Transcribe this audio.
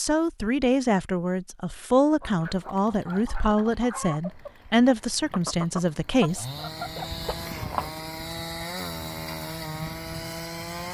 So 3 days afterwards, a full account of all that Ruth Powlett had said, and of the circumstances of the case,